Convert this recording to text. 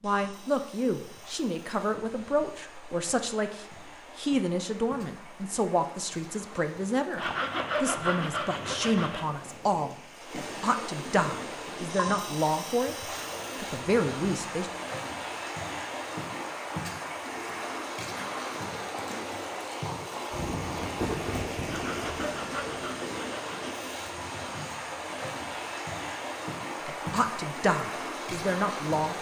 Why, look you, she may cover it with a brooch, or such like heathenish adornment, and so walk the streets as brave as ever. This woman is but shame upon us all, and ought to die. Is there not law for it? At the very least, they... ought to die. Is there not law